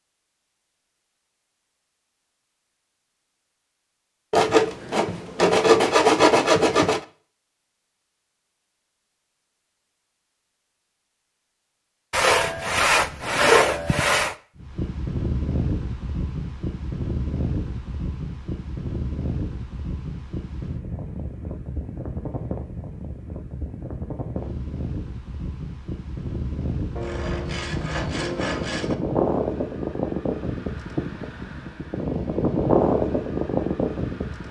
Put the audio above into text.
(no speech)